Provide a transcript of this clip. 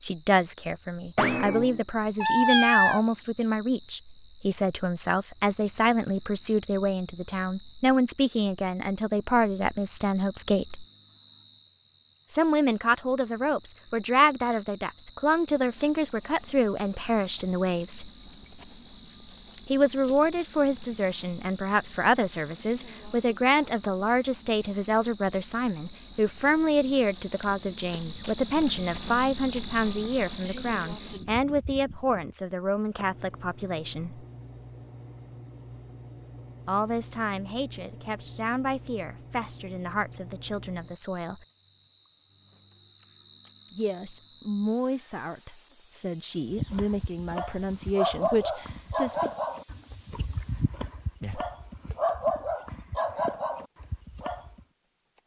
She does care for me. I believe the prize is even now almost within my reach, he said to himself as they silently pursued their way into the town, no one speaking again until they parted at Miss Stanhope's gate. Some women caught hold of the ropes, were dragged out of their depth, clung till their fingers were cut through, and perished in the waves. He was rewarded for his desertion, and perhaps for other services, with a grant of the large estate of his elder brother Simon, who firmly adhered to the cause of James, with a pension of £500 a year from the crown, and with the abhorrence of the Roman Catholic population. All this time, hatred, kept down by fear, festered in the hearts of the children of the soil. "Yes, Moissart," said she, mimicking my pronunciation, which,